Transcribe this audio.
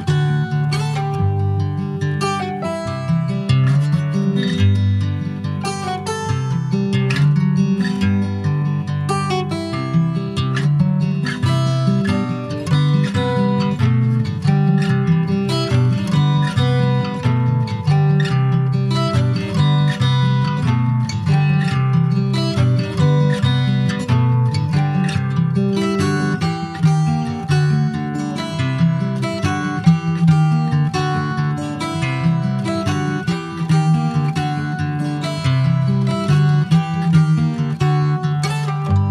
(no speech)